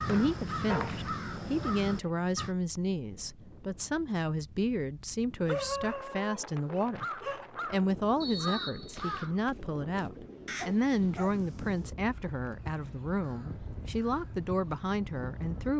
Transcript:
When he had finished, he began to rise from his knees, but somehow his beard seemed to have stuck fast in the water, and with all his efforts he could not pull it out. And then drawing the prince after her out of the room, she locked the door behind her and threw